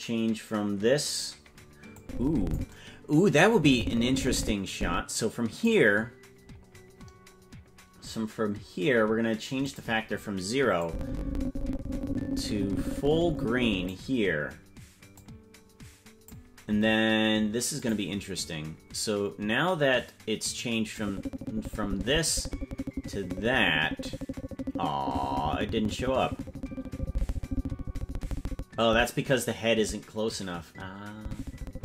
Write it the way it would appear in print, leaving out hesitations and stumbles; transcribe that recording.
change from this. Ooh, that would be an interesting shot. So from here, we're going to change the factor from 0 to full green here. And then this is going to be interesting. So now that it's changed from this to that... Aw, it didn't show up. Oh, that's because the head isn't close enough.